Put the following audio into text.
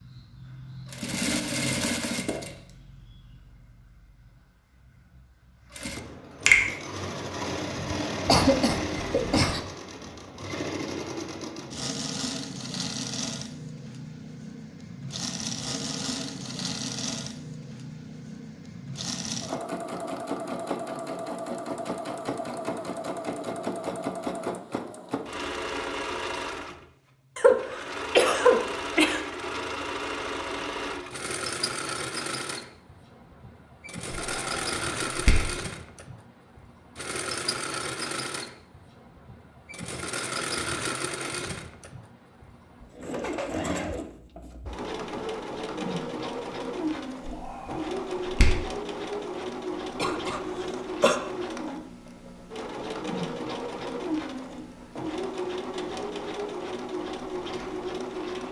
(no speech)